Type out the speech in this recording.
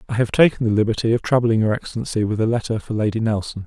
I have taken the liberty of troubling Your Excellency with a letter for Lady Nelson.